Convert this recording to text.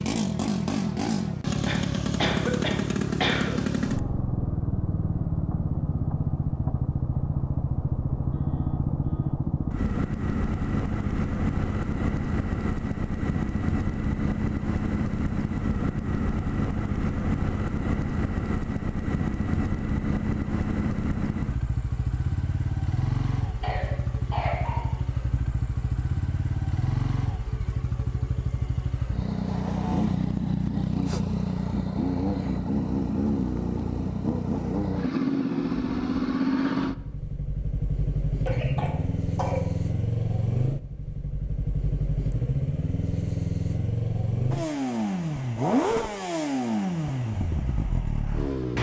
(no speech)